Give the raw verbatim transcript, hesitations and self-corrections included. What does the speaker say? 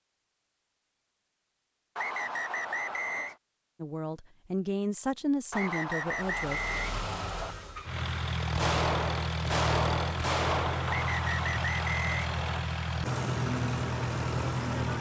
the world and gained such an ascendant over Edgewood